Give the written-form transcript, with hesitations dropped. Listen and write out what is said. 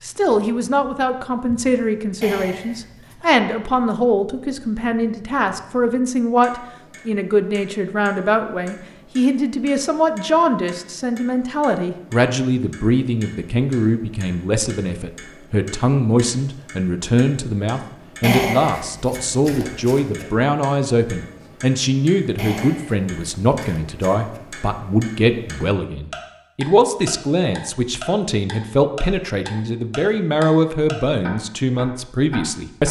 Still, he was not without compensatory considerations, and, upon the whole, took his companion to task for evincing what, in a good-natured roundabout way, he hinted to be a somewhat jaundiced sentimentality. Gradually the breathing of the kangaroo became less of an effort. Her tongue moistened and returned to the mouth, and at last Dot saw with joy the brown eyes open, and she knew that her good friend was not going to die, but would get well again. It was this glance which Fantine had felt penetrating to the very marrow of her bones 2 months previously.